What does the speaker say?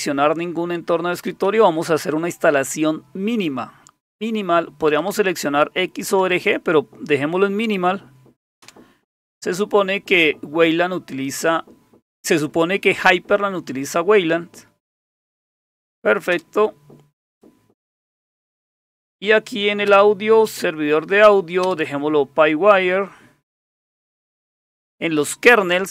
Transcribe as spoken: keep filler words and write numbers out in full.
seleccionar ningún entorno de escritorio, vamos a hacer una instalación mínima. Minimal, podríamos seleccionar X sobre G, pero dejémoslo en minimal. Se supone que Wayland utiliza, se supone que Hyperland utiliza Wayland. Perfecto. Y aquí en el audio, servidor de audio, dejémoslo PyWire. En los kernels,